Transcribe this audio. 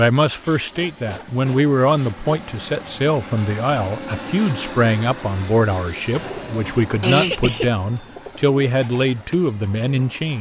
I must first state that, when we were on the point to set sail from the isle, a feud sprang up on board our ship, which we could not put down till we had laid 2 of the men in chains.